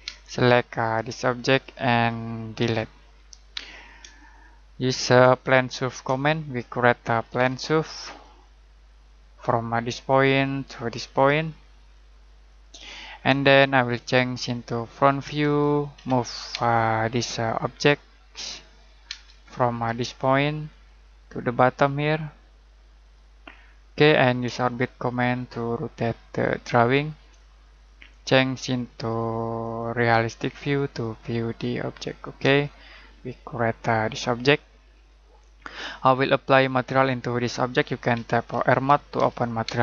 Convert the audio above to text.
Select this object and delete. Use plan surf command. We create a plan surf from this point to this point, and then I will change into front view, move this object from this point to the bottom here. Okay, and use orbit command to rotate the drawing. Change into realistic view to view the object. Okay, we create this object. I will apply material into this object. You can tap R mod to open material.